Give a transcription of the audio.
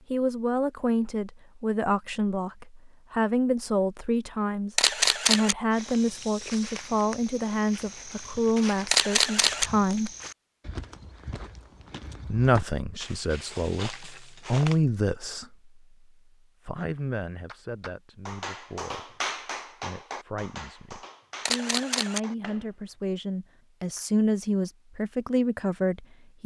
He was well acquainted with the auction block, having been sold 3 times, and had had the misfortune to fall into the hands of a cruel master each time. "Nothing," she said slowly. "Only this. 5 men have said that to me before, and it frightens me." Being one of the mighty hunter persuasion, as soon as he was perfectly recovered,